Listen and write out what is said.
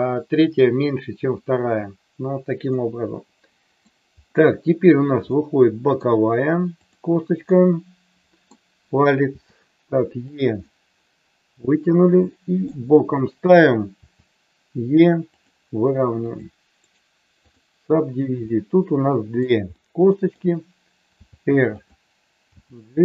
а третья меньше, чем вторая. Ну, вот таким образом. Так, теперь у нас выходит боковая косточка. Палец. Так, Е вытянули и боком ставим. Е выравниваем. Сабдивизии. Тут у нас две косточки. R.